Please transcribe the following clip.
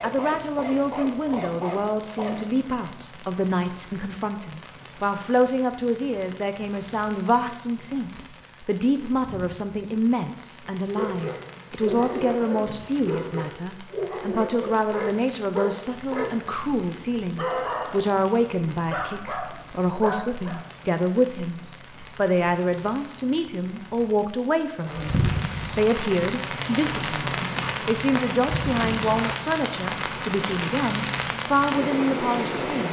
At the rattle of the opened window, the world seemed to leap out of the night and confront him, while floating up to his ears there came a sound vast and faint, the deep mutter of something immense and alive. It was altogether a more serious matter, and partook rather of the nature of those subtle and cruel feelings which are awakened by a kick or a horsewhipping gathered with him, for they either advanced to meet him or walked away from him. They appeared disciplined. They seemed to dodge behind walnut furniture, to be seen again, far within the polished pane.